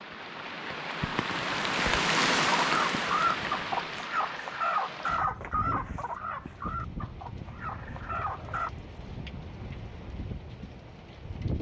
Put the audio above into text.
(no speech)